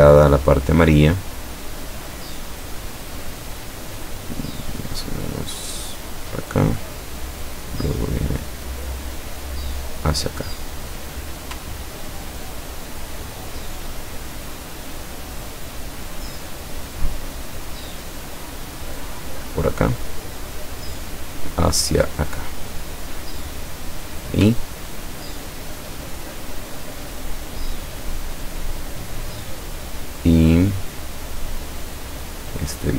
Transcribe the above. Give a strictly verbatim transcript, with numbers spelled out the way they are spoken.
dada la parte amarilla. Más o menos por acá. Luego viene hacia acá. Por acá. Hacia acá. Y y este